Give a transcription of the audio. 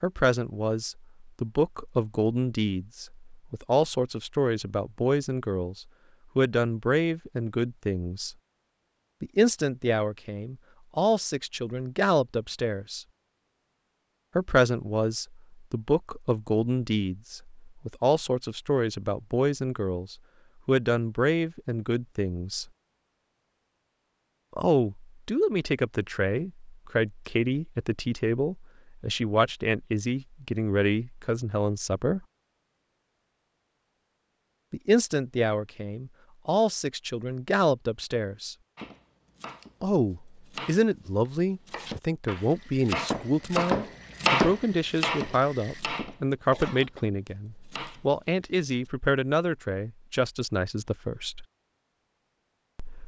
Her present was the Book of Golden Deeds, with all sorts of stories about boys and girls who had done brave and good things. The instant the hour came, all 6 children galloped upstairs. Her present was the Book of Golden Deeds, with all sorts of stories about boys and girls who had done brave and good things. "Oh, do let me take up the tray," cried Katy at the tea table, as she watched Aunt Izzie getting ready Cousin Helen's supper. The instant the hour came, all 6 children galloped upstairs. "Oh, isn't it lovely to think there won't be any school tomorrow?" The broken dishes were piled up, and the carpet made clean again, while Aunt Izzie prepared another tray just as nice as the first.